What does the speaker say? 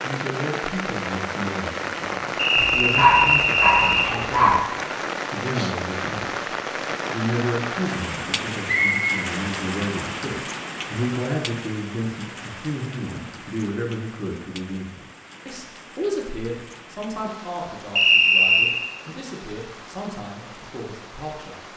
Always appeared sometime after Darcy's arrival and disappeared sometime before his departure.